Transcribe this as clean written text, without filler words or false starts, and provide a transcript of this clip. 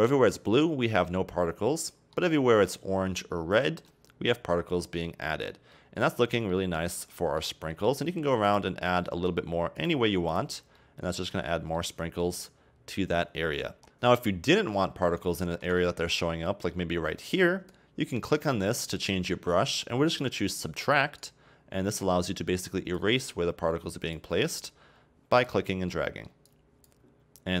Everywhere it's blue, we have no particles, but everywhere it's orange or red, we have particles being added. And that's looking really nice for our sprinkles. And you can go around and add a little bit more any way you want. And that's just going to add more sprinkles to that area. Now, if you didn't want particles in an area that they're showing up, like maybe right here, you can click on this to change your brush. And we're just going to choose subtract. And this allows you to basically erase where the particles are being placed by clicking and dragging. And